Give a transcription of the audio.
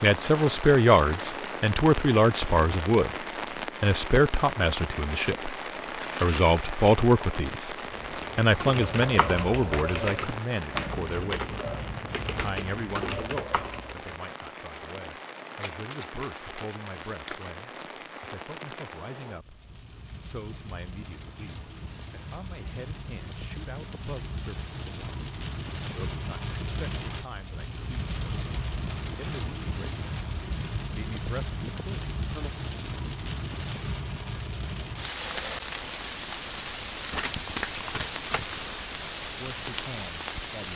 We had several spare yards and 2 or 3 large spars of wood, and a spare topmast or 2 in the ship. I resolved to fall to work with these, and I flung as many of them overboard as I could manage for their weight, tying every one with a rope, that they might not drive away. I was ready to burst, holding my breath, when, as I felt myself rising up, so to my immediate relief, I found my head and hands shoot out above the surface of the water. The rope was not stretched in time that I could use it. Getting a weak break gave me breath to look forward to eternal peace. What's the time?